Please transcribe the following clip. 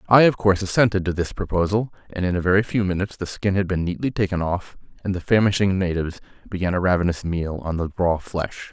I of course assented to this proposal, and in a very few minutes the skin had been neatly taken off, and the famishing natives began a ravenous meal on the raw flesh.